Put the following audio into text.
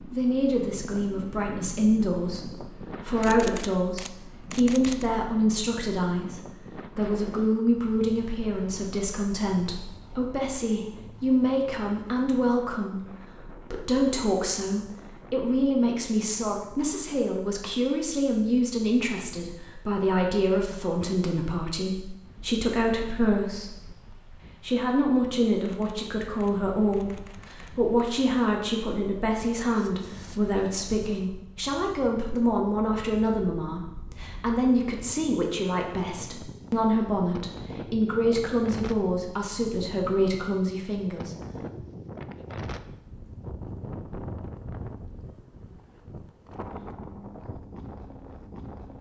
They needed this gleam of brightness indoors, for out of doors, even to their uninstructed eyes, there was a gloomy brooding appearance of discontent. "Oh, Bessie, you may come and welcome, but don't talk so. It really makes me sorry." Mrs. Hale was curiously amused and interested by the idea of the Thornton dinner party. She took out her purse. She had not much in it of what she could call her own, but what she had she put into Bessie's hand without speaking. "Shall I go and put them on one after another, Mamma? And then you could see which you like best." On her bonnet, in great clumsy bows as suited her great clumsy fingers.